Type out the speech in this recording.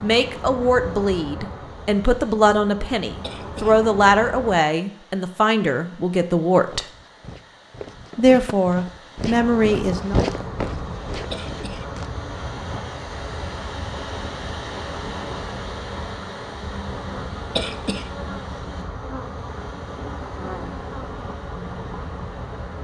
Make a wart bleed and put the blood on a penny. Throw the latter away, and the finder will get the wart. Therefore, memory is not...